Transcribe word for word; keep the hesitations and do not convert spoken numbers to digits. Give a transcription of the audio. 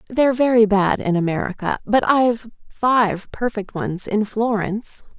They're very bad in America, but I've five perfect ones in Florence.